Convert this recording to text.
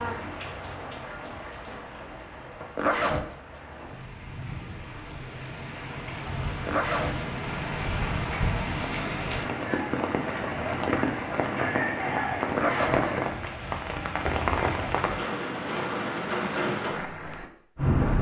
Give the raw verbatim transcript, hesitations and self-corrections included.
(no speech)